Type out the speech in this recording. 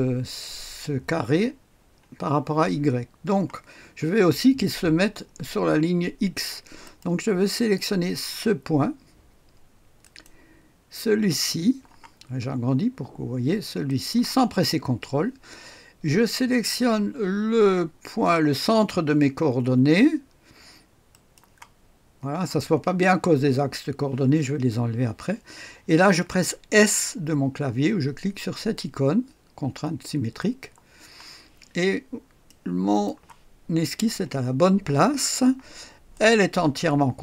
ce carré par rapport à Y. Donc, je vais aussi qu'il se mette sur la ligne X. Donc, je vais sélectionner ce point, celui-ci, j'agrandis pour que vous voyez, celui-ci, sans presser CTRL. Je sélectionne le point, le centre de mes coordonnées. Voilà, ça ne se voit pas bien à cause des axes de coordonnées, je vais les enlever après. Et là, je presse S de mon clavier, où je clique sur cette icône, contrainte symétrique. Et mon esquisse est à la bonne place. Elle est entièrement